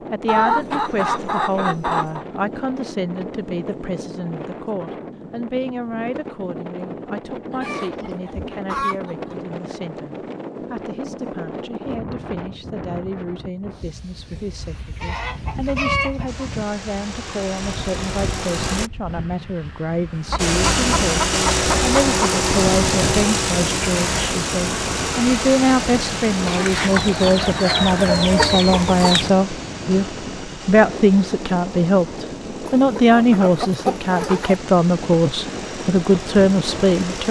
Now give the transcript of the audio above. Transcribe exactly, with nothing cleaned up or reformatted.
At the ardent request of the whole empire, I condescended to be the president of the court, and being arrayed accordingly, I took my seat beneath a canopy erected in the centre. After his departure, he had to finish the daily routine of business with his secretary, and then he still had to drive round to call on a certain great personage on a matter of grave and serious import. And then he was politely thanks, Most George, she said, and you've been our best friend while these naughty boys have left Mother and me so long by ourselves. You, about things that can't be helped. We're not the only horses that can't be kept on the course with a good turn of speed.